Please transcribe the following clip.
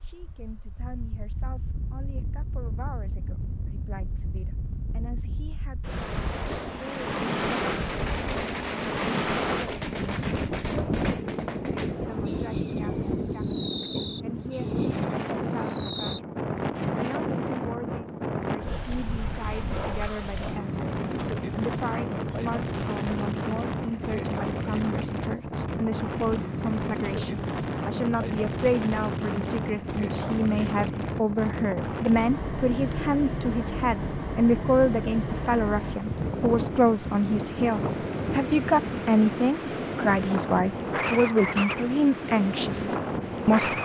"She came to tell me herself only a couple of hours ago," replied Zubeda, and as he had very Peter was stretching out his captive, and here he found his treasure. And now the two worthies were speedily tied together by the Essenes, and departed once more in search of Alexander's church and the supposed conflagration. "I shall not be afraid now for the secrets which he may have overheard." The man put his hand to his head and recoiled against the fellow ruffian, who was close on his heels. "Have you got anything?" cried his wife, who was waiting for him anxiously. "Most